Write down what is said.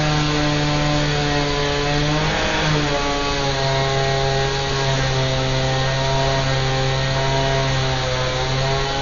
(no speech)